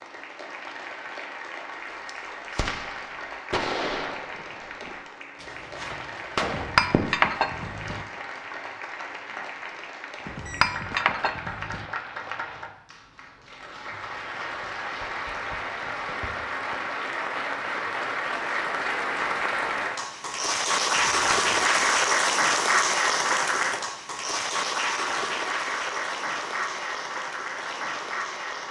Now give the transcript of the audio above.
(no speech)